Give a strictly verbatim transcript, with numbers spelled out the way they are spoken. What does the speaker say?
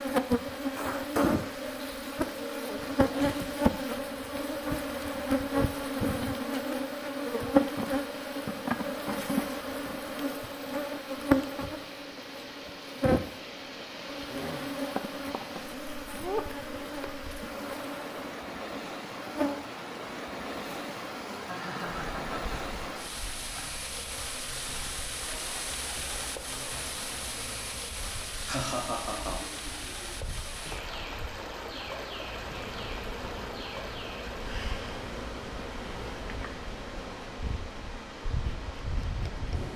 (no speech)